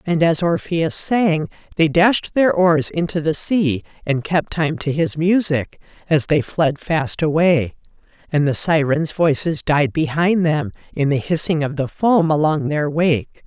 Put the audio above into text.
And as Orpheus sang, they dashed their oars into the sea and kept time to his music as they fled fast away. And the sirens' voices died behind them in the hissing of the foam along their wake.